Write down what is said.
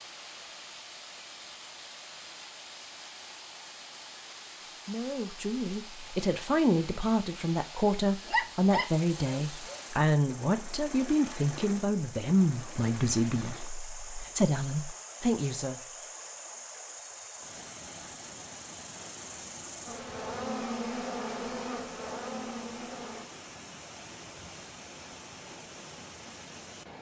No, truly, it had finally departed from that quarter on that very day. "And what have you been thinking about them, my busy bee?" said Alan. "Thank you, sir."